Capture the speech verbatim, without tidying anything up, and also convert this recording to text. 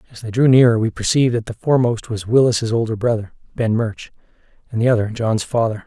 As they drew nearer, we perceived that the foremost was Willis's older brother, Ben Murch, and the other, John's father.